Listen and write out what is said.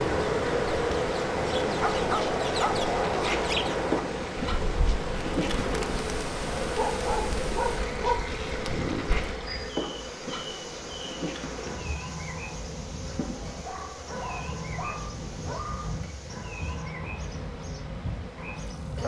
(no speech)